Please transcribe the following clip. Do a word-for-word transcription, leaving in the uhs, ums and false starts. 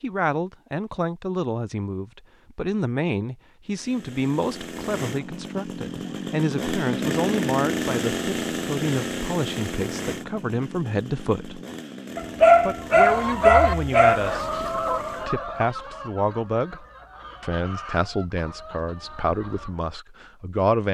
He rattled and clanked a little as he moved, but in the main he seemed to be most cleverly constructed, and his appearance was only marred by the thick coating of polishing paste that covered him from head to foot. "But where were you going when you met us?" Tip asked the Wogglebug. Fans, tasseled dance cards, powdered with musk, a god of